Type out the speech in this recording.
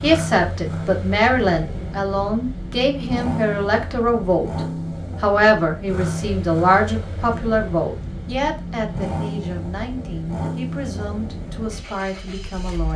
He accepted, but Maryland alone gave him her electoral vote. However, he received a large popular vote. Yet, at the age of 19, he presumed to aspire to become a lawyer.